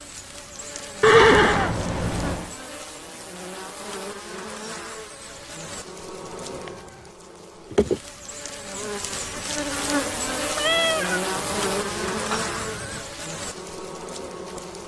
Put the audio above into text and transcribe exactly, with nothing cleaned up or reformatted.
(no speech)